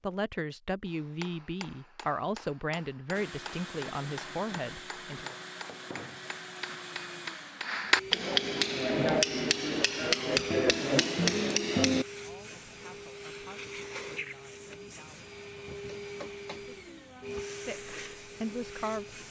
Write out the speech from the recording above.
The letters WVB are also branded very distinctly on his forehead. All at the castle are positively denied any knowledge of the legend. Around 6 and was carved